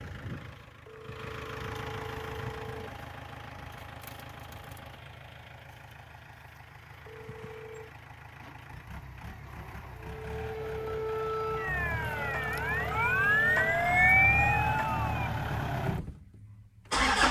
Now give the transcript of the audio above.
(no speech)